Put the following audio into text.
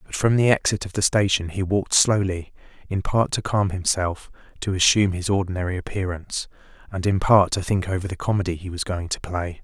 But from the exit of the station he walked slowly, in part to calm himself, to assume his ordinary appearance, and in part to think over the comedy he was going to play.